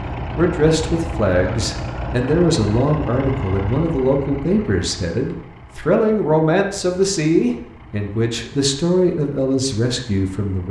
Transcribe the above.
were dressed with flags, and there was a long article in one of the local papers headed, "Thrilling Romance of the Sea," in which the story of Ella's rescue from the